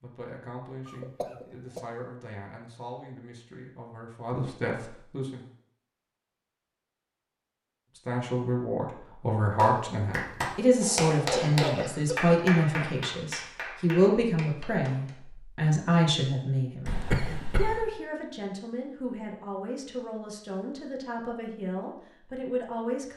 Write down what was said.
but by accomplishing the desire of Diana and solving the mystery of her father's death, losing substantial reward of her heart and hand. It is a sort of tenderness that is quite inefficacious. He will become a prey, as I should have made him. You ever hear of a gentleman who had always to roll a stone to the top of a hill, but it would always